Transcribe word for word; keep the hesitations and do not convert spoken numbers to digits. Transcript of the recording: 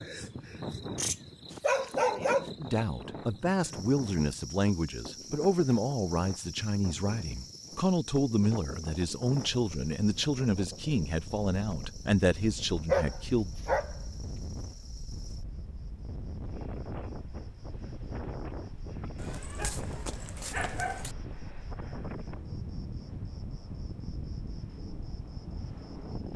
Doubt, a vast wilderness of languages, but over them all rides the Chinese writing. Conall told the miller that his own children and the children of his king had fallen out, and that his children had killed them.